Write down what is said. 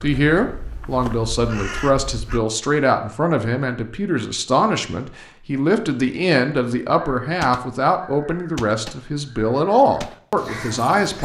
See here? Longbill suddenly thrust his bill straight out in front of him, and to Peter's astonishment, he lifted the end of the upper half without opening the rest of his bill at all. With his eyes